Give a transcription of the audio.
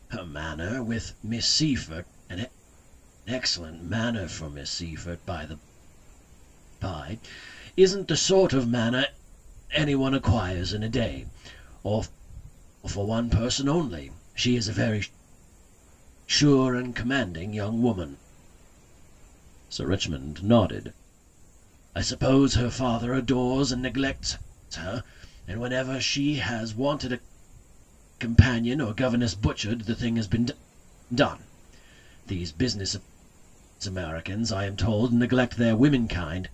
her manner with Miss Seyffert, an excellent manner for Miss Seyffert, by the by, isn't the sort of manner anyone acquires in a day, or for one person only. She is a very sure and commanding young woman." Sir Richmond nodded. "I suppose her father adores and neglects her, and whenever she has wanted a companion or governess butchered, the thing has been done. These business Americans, I am told, neglect their womenkind